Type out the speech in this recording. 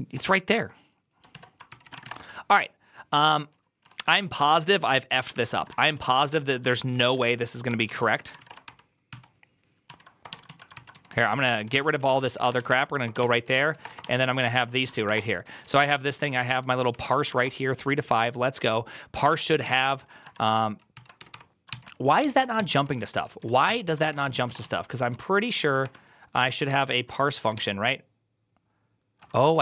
It's right there. All right. I'm positive I've effed this up. I'm positive that there's no way this is going to be correct. Here, I'm going to get rid of all this other crap. We're going to go right there, and then I'm going to have these two right here. So I have this thing. I have my little parse right here, 3 to 5. Let's go. Parse should have... why is that not jumping to stuff? Why does that not jump to stuff? Because I'm pretty sure I should have a parse function, right? Oh,